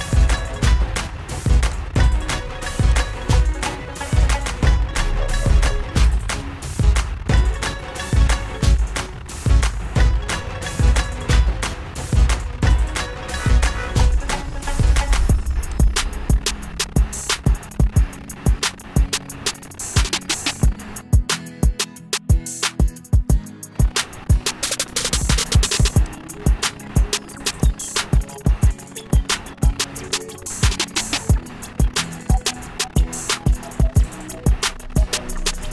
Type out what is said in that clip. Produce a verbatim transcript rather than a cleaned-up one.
(no speech)